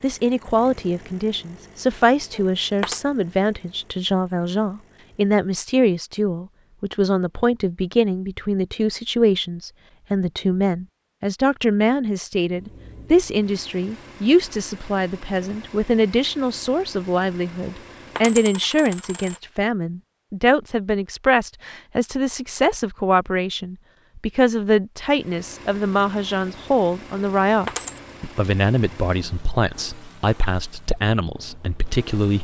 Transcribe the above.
This inequality of conditions sufficed to assure some advantage to Jean Valjean in that mysterious duel which was on the point of beginning between the two situations and the two men. As Dr. Mann has stated, this industry used to supply the peasant with an additional source of livelihood and an insurance against famine. Doubts have been expressed as to the success of cooperation because of the tightness of the Mahajans' hold on the ryots. Of inanimate bodies and plants, I passed to animals, and particularly